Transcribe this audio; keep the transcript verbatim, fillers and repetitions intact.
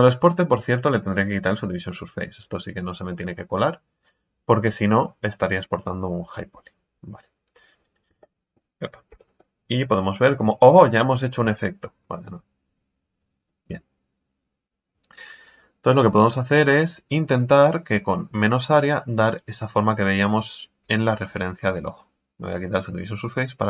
Con el exporte, por cierto, le tendré que quitar el Subdivision Surface. Esto sí que no se me tiene que colar, porque si no, estaría exportando un High Poly. Vale. Y podemos ver como, oh, ya hemos hecho un efecto. Vale, ¿no? Bien. Entonces lo que podemos hacer es intentar que con menos área dar esa forma que veíamos en la referencia del ojo. Me voy a quitar el Subdivision Surface para